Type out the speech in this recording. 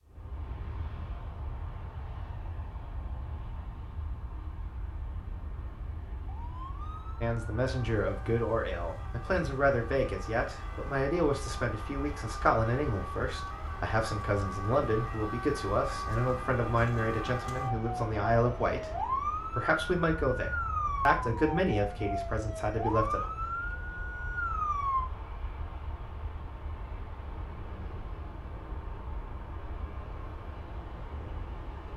Hands the messenger of good or ill. My plans are rather vague as yet, but my idea was to spend a few weeks in Scotland and England first. I have some cousins in London who will be good to us, and an old friend of mine married a gentleman who lives on the Isle of Wight. Perhaps we might go there. In fact, a good many of Katie's presents had to be left at home.